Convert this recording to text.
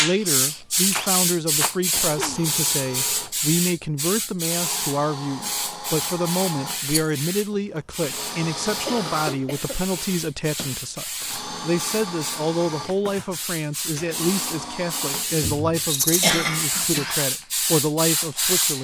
Later, these founders of the free press seem to say, "We may convert the mass to our views, but for the moment, we are admittedly a clique, an exceptional body with the penalties attaching to such." They said this although the whole life of France is at least as Catholic as the life of Great Britain is plutocratic, or the life of Switzerland